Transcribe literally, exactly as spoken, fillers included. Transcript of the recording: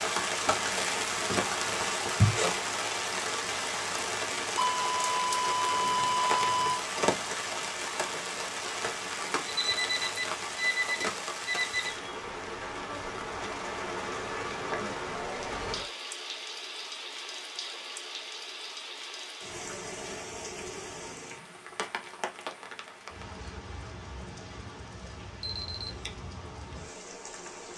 (no speech)